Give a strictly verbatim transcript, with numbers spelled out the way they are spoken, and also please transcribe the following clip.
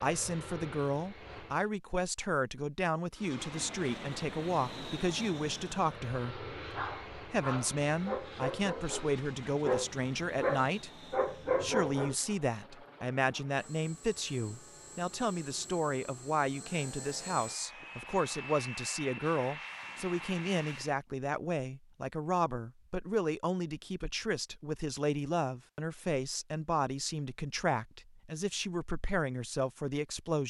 I send for the girl. I request her to go down with you to the street and take a walk because you wish to talk to her. Heavens, man, I can't persuade her to go with a stranger at night. Surely you see that. I imagine that name fits you. Now tell me the story of why you came to this house. Of course it wasn't to see a girl, so we came in exactly that way, like a robber, but really only to keep a tryst with his lady love. And her face and body seemed to contract, as if she were preparing herself for the explosion.